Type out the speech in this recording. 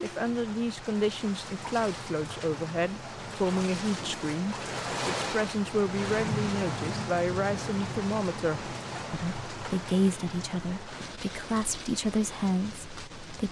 If under these conditions a cloud floats overhead, forming a heat screen, its presence will be readily noticed by a rise in the thermometer. They gazed at each other. They clasped each other's hands. They